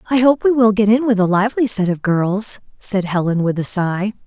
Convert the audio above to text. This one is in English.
"I hope we will get in with a lively set of girls," said Helen with a sigh.